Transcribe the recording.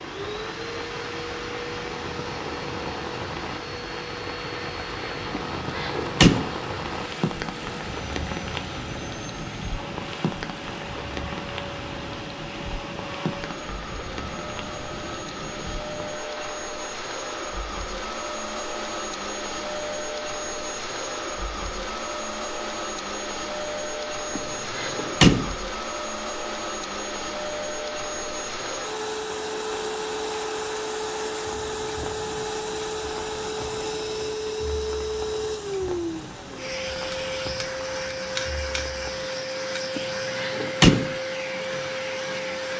(no speech)